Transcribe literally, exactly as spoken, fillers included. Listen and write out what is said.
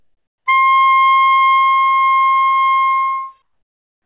(no speech)